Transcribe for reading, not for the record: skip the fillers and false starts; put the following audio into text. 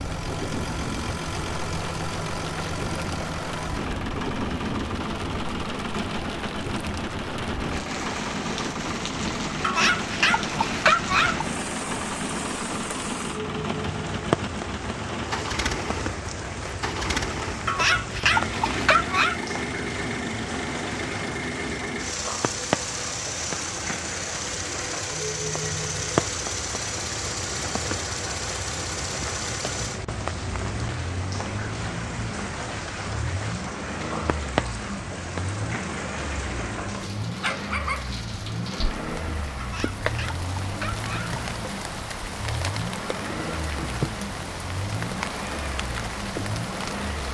(no speech)